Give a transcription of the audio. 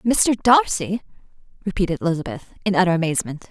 "Mr. Darcy?" repeated Elizabeth, in utter amazement.